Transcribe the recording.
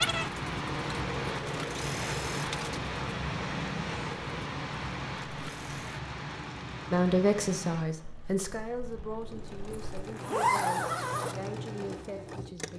Amount of exercise and scales are brought into use every 4 days, gauging the effect which is being